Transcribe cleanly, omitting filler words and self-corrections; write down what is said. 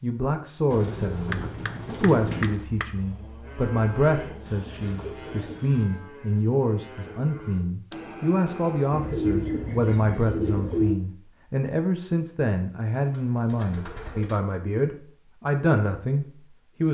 "You black sword," said Ruth, "who asked you to teach me?" "But my breath," says she, "is clean, and yours is unclean." You ask all the officers whether my breath is unclean. And ever since then I had it in my mind. Lead by my beard? I done nothing.